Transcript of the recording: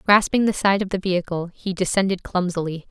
Grasping the side of the vehicle, he descended clumsily,